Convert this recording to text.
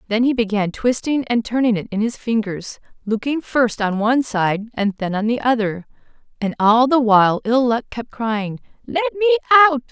Then he began twisting and turning it in his fingers, looking first on one side and then on the other. And all the while ill luck kept crying, "Let me out!